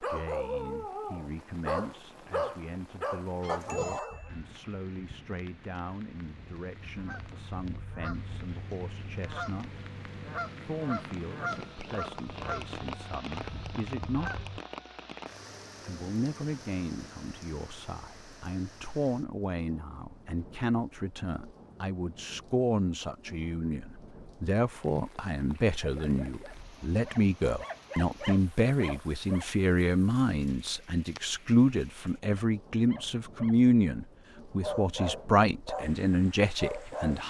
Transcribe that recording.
Jane, he recommenced as we entered the laurel walk and slowly strayed down in the direction of the sunk fence and the horse chestnut. Thornfield's a pleasant place in summer, is it not? I will never again come to your side. I am torn away now, and cannot return. I would scorn such a union. Therefore I am better than you. Let me go. Not been buried with inferior minds, and excluded from every glimpse of communion with what is bright and energetic and